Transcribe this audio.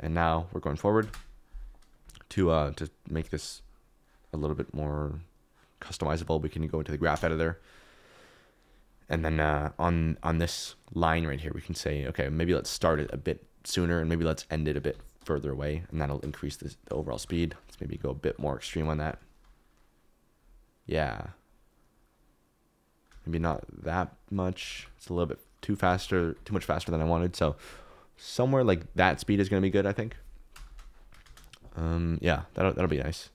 And now we're going forward to make this a little bit more customizable. We can go into the graph editor. And then on this line right here, we can say, okay, maybe let's start it a bit sooner and maybe let's end it a bit further away, and that'll increase the overall speed. Let's maybe go a bit more extreme on that. Yeah. Maybe not that much. It's a little bit too much faster than I wanted. So somewhere like that speed is going to be good, I think. Yeah, that'll be nice.